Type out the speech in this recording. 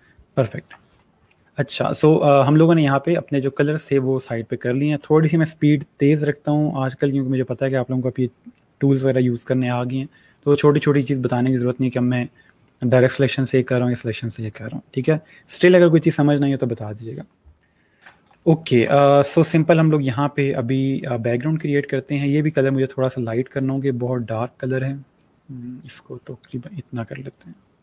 Perfect. अच्छा, सो हम लोगों ने यहाँ पे अपने जो कलर्स थे वो साइड पे कर लिए हैं। थोड़ी सी मैं स्पीड तेज़ रखता हूँ आजकल, क्योंकि मुझे पता है कि आप लोगों को अभी टूल्स वगैरह यूज़ करने आ गए हैं, तो छोटी छोटी चीज़ बताने की ज़रूरत नहीं कि मैं डायरेक्ट सिलेक्शन से ये कर रहा हूँ या सिलेक्शन से ये कर रहा हूँ, ठीक है। स्टिल अगर कोई चीज़ समझ नहीं हो तो बता दीजिएगा। ओके, सो सिंपल हम लोग यहाँ पे अभी बैकग्राउंड क्रिएट करते हैं। ये भी कलर मुझे थोड़ा सा लाइट करना होगा, बहुत डार्क कलर है, इसको तो तकरीबन इतना कर लेते हैं।